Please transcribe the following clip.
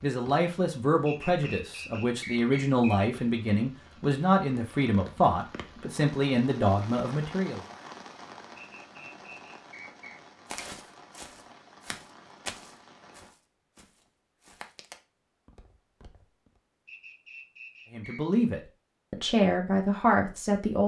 It is a lifeless verbal prejudice, of which the original life and beginning was not in the freedom of thought, but simply in the dogma of materialism. Him to believe it. A chair by the hearth set the old